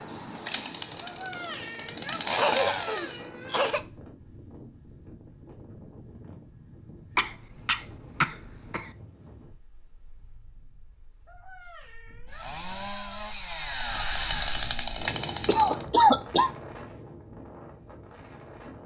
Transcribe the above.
(no speech)